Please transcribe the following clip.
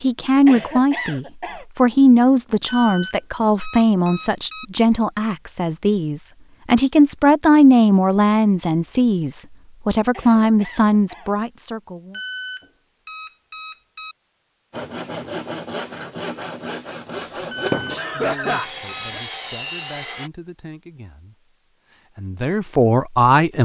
He can requite thee, for he knows the charms that call fame on such gentle acts as these, and he can spread thy name o'er lands and seas, whatever clime the sun's bright circle warms. Staggered back into the tank again, and therefore I am